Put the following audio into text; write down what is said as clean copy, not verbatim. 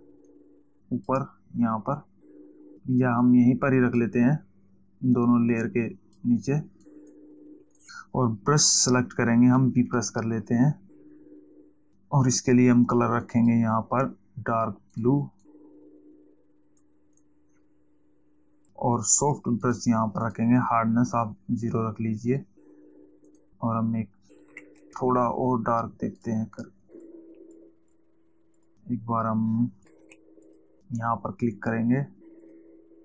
ऊपर यहाँ पर, या हम यहीं पर ही रख लेते हैं इन दोनों लेयर के नीचे। और ब्रश सेलेक्ट करेंगे, हम भी प्रेस कर लेते हैं और इसके लिए हम कलर रखेंगे यहाँ पर डार्क ब्लू और सॉफ्ट ब्रश यहाँ पर रखेंगे, हार्डनेस आप 0 रख लीजिए। और हम एक थोड़ा और डार्क देखते हैं कर, एक बार हम यहाँ पर क्लिक करेंगे